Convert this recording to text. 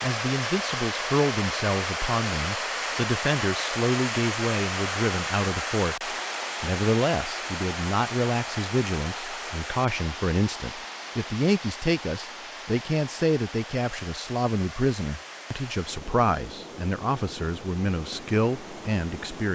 As the Invincibles hurled themselves upon them, the defenders slowly gave way and were driven out of the fort. Nevertheless, he did not relax his vigilance and caution for an instant. "If the Yankees take us, they can't say that they captured a slovenly prisoner." Of surprise, and their officers were men of skill and experience.